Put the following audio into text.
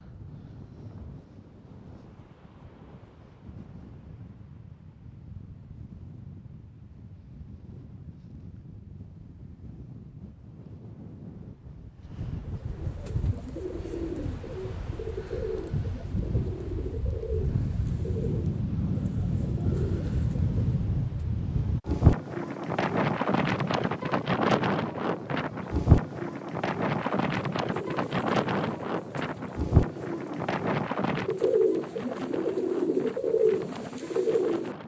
(no speech)